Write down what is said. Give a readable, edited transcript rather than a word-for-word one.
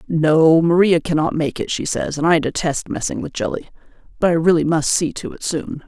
No, Maria cannot make it, she says, and I detest messing with jelly. But I really must see to it soon.